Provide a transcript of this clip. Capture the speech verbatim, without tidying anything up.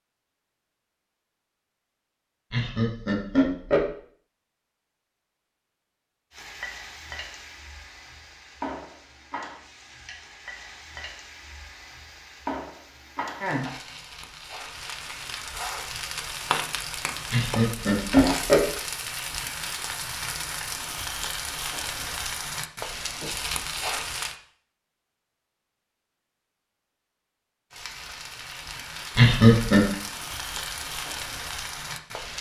(no speech)